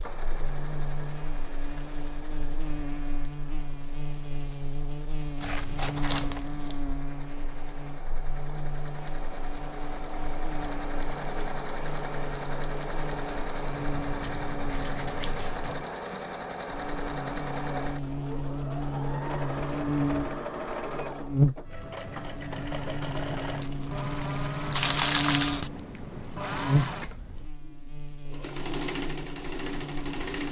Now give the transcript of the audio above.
(no speech)